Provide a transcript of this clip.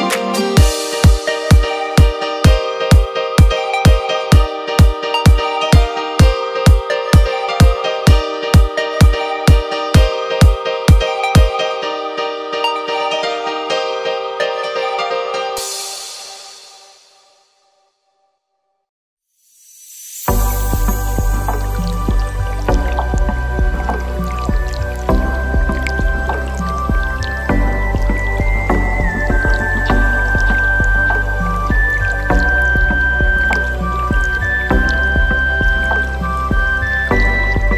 (no speech)